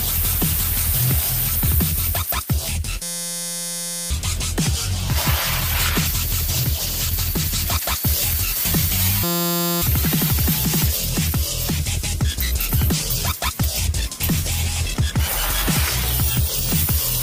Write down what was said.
(no speech)